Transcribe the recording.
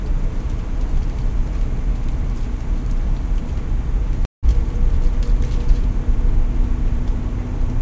(no speech)